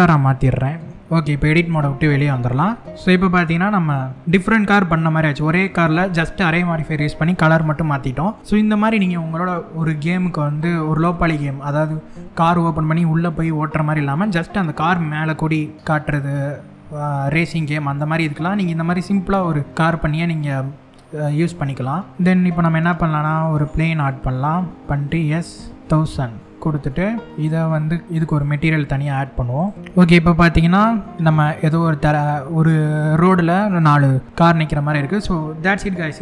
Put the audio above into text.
மாற்றிடுறேன். Okay, இப்போ edit மோடை விட்டு வெளியே வந்துடலாம். ஸோ இப்போ பார்த்தீங்கன்னா நம்ம டிஃப்ரெண்ட் கார் பண்ண மாதிரி ஆச்சு. ஒரே காரில் ஜஸ்ட் அரே மாடிஃபையர் யூஸ் பண்ணி கலர் மட்டும் மாற்றிட்டோம். ஸோ இந்த மாதிரி நீங்கள் உங்களோட ஒரு கேமுக்கு வந்து ஒரு லோபாலி கேம், அதாவது கார் ஓப்பன் பண்ணி உள்ளே போய் ஓட்டுற மாதிரி இல்லாமல் ஜஸ்ட் அந்த கார் மேலே கொடி காட்டுறது, ரேசிங் கேம் அந்த மாதிரி இதுக்கெலாம் நீங்கள் இந்த மாதிரி சிம்பிளாக ஒரு கார் பண்ணியே நீங்கள் யூஸ் பண்ணிக்கலாம். தென் இப்போ நம்ம என்ன பண்ணலான்னா ஒரு பிளேன் ஆட் பண்ணலாம். பண்ணிட்டு S1000 கொடுத்துட்டு இதை வந்து இதுக்கு ஒரு மெட்டீரியல் தனியாக ஆட் பண்ணுவோம். ஓகே, இப்போ பார்த்தீங்கன்னா நம்ம ஏதோ ஒரு ரோடில் 4 கார் நிற்கிற மாதிரி இருக்குது. So that's it guys.